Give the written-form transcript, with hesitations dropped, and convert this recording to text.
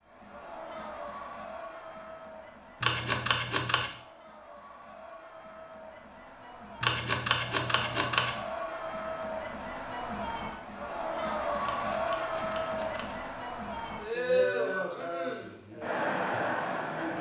Boo.